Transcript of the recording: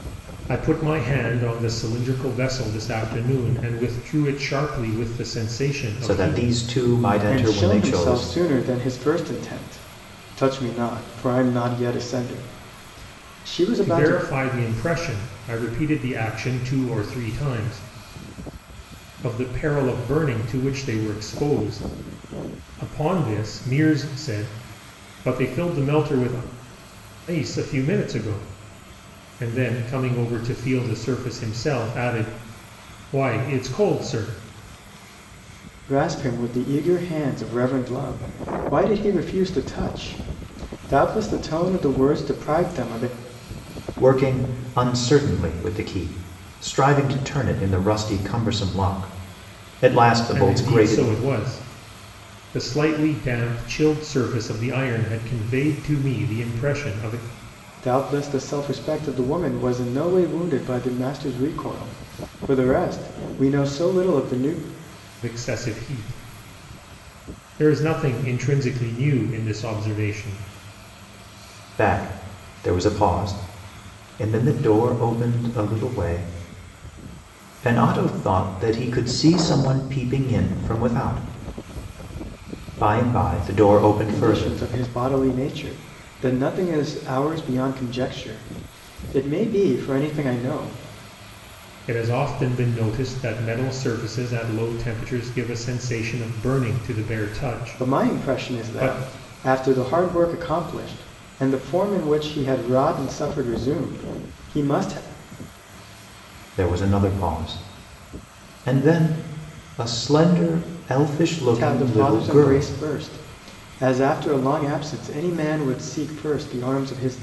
I put my hand on the cylindrical vessel this afternoon and withdrew it sharply with the sensation of... So that these two might enter when they chose. And showed himself sooner than his first intent. Touch me not, for I am not yet ascended. She was about to verify the impression. I repeated the action 2 or 3 times. Of the peril of burning to which they were exposed. Upon this, Mears said, "But they filled the melter with ice a few minutes ago." And then, coming over to feel the surface himself, added, "Why, it's cold, sir." Grasp him with the eager hands of Reverend Love. Why did he refuse to touch? Doubtless the tone of the words deprived them of it. Working uncertainly with the key, striving to turn it in the rusty, cumbersome lock. At last the bolts grated. So it was. The slightly damp, chilled surface of the iron had conveyed to me the impression of it. Doubtless the self-respect of the woman was in no way wounded by the master's recoil. For the rest, we know so little of the new excessive heat. There is nothing intrinsically new in this observation. Back, there was a pause, and then the door opened a little way, and Otto thought that he could see someone peeping in from without. By and by, the door opened further. Of his bodily nature, that nothing is ours beyond conjecture. It may be, for anything I know. It has often been noticed that metal surfaces at low temperatures give a sensation of burning to the bare touch. But my impression is that, after the hard work accomplished, and the form in which he had wrought and suffered resumed, he must have... There was another pause. And then a slender, elfish-looking little girl. Embrace first, as after a long absence any man would seek first the arms of his